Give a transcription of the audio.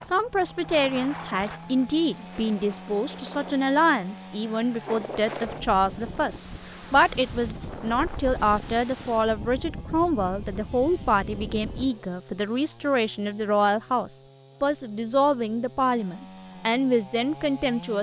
Some Presbyterians had indeed been disposed to such an alliance even before the death of Charles I, but it was not till after the fall of Richard Cromwell that the whole party became eager for the restoration of the royal house, purpose of dissolving the Parliament, and was then contemptuous